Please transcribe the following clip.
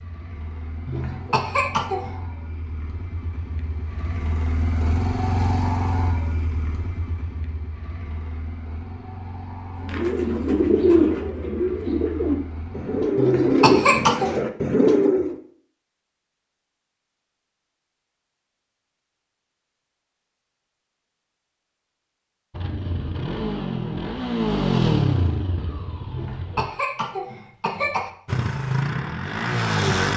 (no speech)